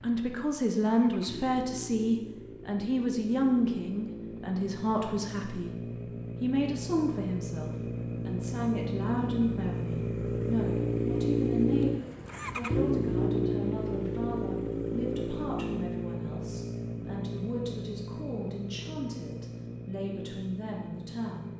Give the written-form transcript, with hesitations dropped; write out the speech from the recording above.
And because his land was fair to see, and he was a young king, and his heart was happy, he made a song for himself, and sang it loud and merrily. No, not even a neighbour, for Hildegard and her mother and father lived apart from everyone else, and the wood that is called Enchanted lay between them and the town.